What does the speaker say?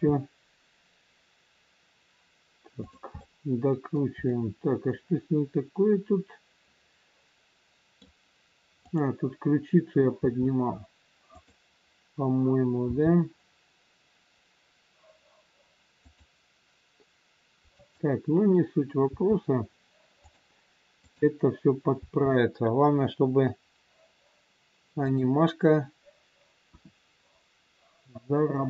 Так, докручиваем. Так, а что с ней такое тут? А, тут ключицу я поднимал. По-моему, да? Так, ну не суть вопроса. Это все подправится. Главное, чтобы анимашка заработала.